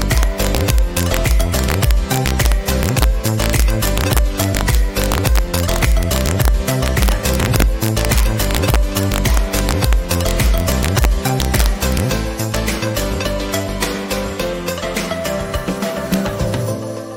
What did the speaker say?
(no speech)